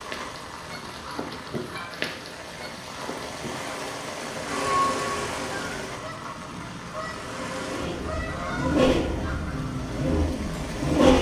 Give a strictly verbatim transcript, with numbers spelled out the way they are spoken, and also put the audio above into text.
(no speech)